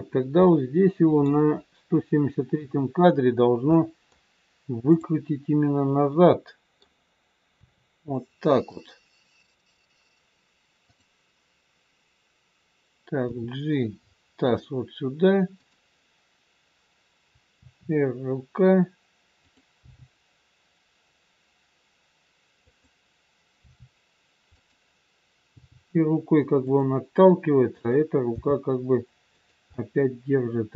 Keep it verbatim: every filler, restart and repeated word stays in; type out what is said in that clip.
Тогда вот здесь его на сто семьдесят третьем кадре должно выкрутить именно назад. Вот так вот. Так, G, таз вот сюда. R, рука. И рукой как бы он отталкивается, а эта рука как бы опять держит.